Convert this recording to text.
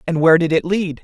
And where did it lead?